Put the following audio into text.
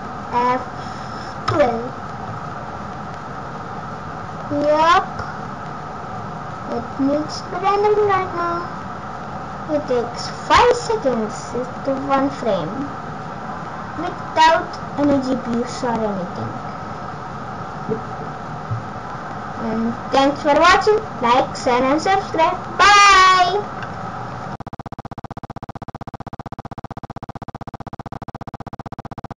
F12. Yup, it needs rendering right now. It takes 5 seconds to 1 frame without any GPUs or anything. And thanks for watching. Like, share and subscribe. Bye.